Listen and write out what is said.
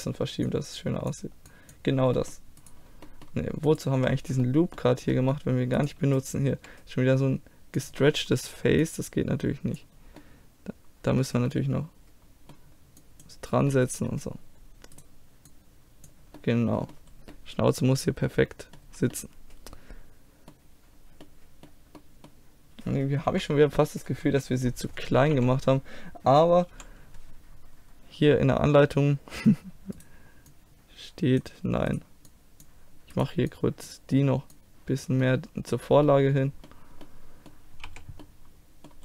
und verschieben, dass es schöner aussieht. Genau das. Ne, wozu haben wir eigentlich diesen Loop gerade hier gemacht, wenn wir gar nicht benutzen? Hier ist schon wieder so ein gestretchtes Face, das geht natürlich nicht. Da müssen wir natürlich noch was dran setzen und so. Genau. Schnauze muss hier perfekt sitzen. Und irgendwie habe ich schon wieder fast das Gefühl, dass wir sie zu klein gemacht haben. Aber hier in der Anleitung steht, nein. Ich mache hier kurz die noch ein bisschen mehr zur Vorlage hin.